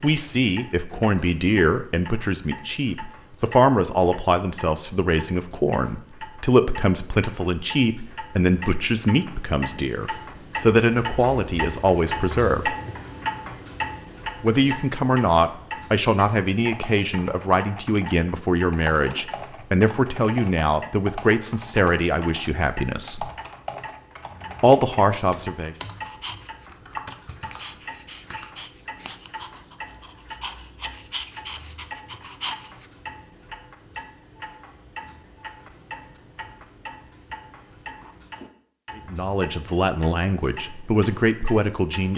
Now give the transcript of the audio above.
We see, if corn be dear and butcher's meat cheap, the farmers all apply themselves to the raising of corn, till it becomes plentiful and cheap, and then butcher's meat becomes dear, so that inequality is always preserved. Whether you can come or not, I shall not have any occasion of writing to you again before your marriage, and therefore tell you now that with great sincerity I wish you happiness. All the harsh observations. Knowledge of the Latin language, but was a great poetical genius.